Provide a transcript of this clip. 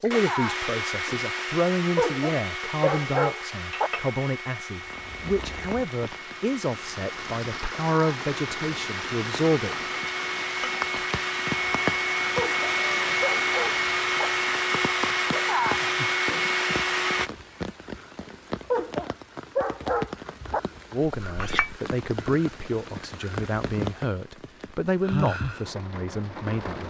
All of these processes are throwing into the air carbon dioxide, carbonic acid, which, however, is offset by the power of vegetation to absorb it. Organised that they could breathe pure oxygen without being hurt, but they were not, for some reason, made that way.